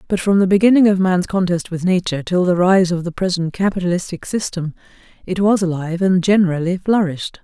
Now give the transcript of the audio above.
But from the beginning of man's contest with nature till the rise of the present capitalistic system, it was alive and generally flourished.